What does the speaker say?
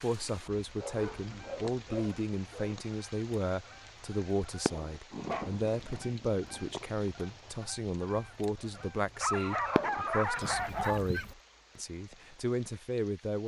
Poor sufferers were taken, all bleeding and fainting as they were, to the waterside, and there put in boats which carried them, tossing on the rough waters of the Black Sea, across to Scutari, to interfere with their